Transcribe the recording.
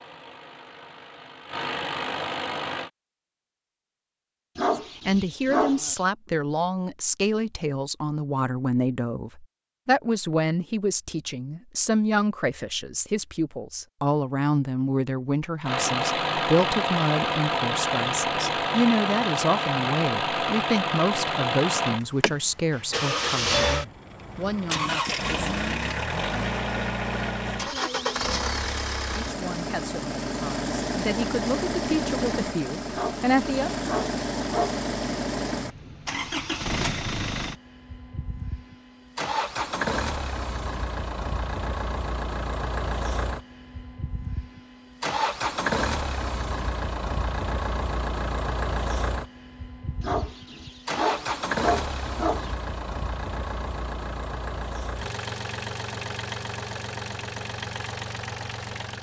and to hear them slap their long, scaly tails on the water when they dove. That was when he was teaching some young crayfishes, his pupils. All around them were their winter houses, built of mud and coarse grasses. You know, that is often the way we think most of those things which are scarce or hard. One young nest each one had so many eyes that he could look at the teacher with a few, and at the other.